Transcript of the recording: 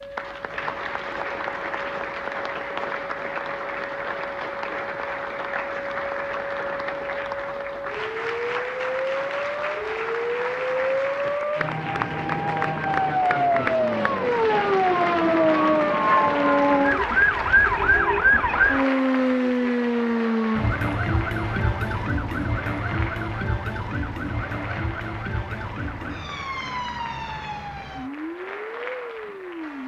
(no speech)